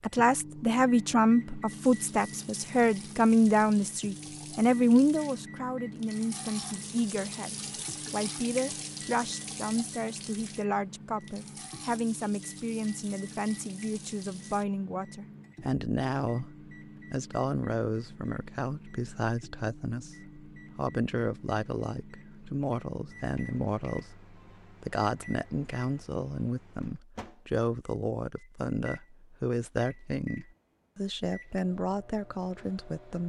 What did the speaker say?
At last, the heavy tramp of footsteps was heard coming down the street, and every window was crowded in an instant with eager heads, while Peter rushed downstairs to hit the large copper, having some experience in the defensive virtues of boiling water. And now, as Dawn rose from her couch beside Tithonus, harbinger of light alike to mortals and immortals, the gods met in council, and with them Jove, the Lord of Thunder, who is their king, the ship, and brought their cauldrons with them